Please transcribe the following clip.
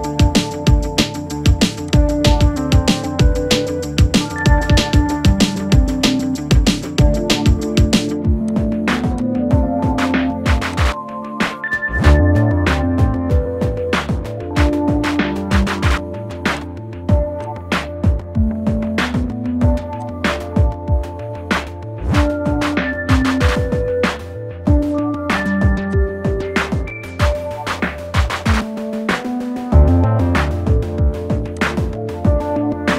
(no speech)